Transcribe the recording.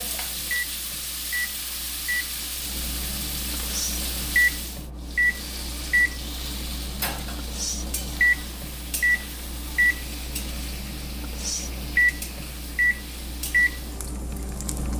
(no speech)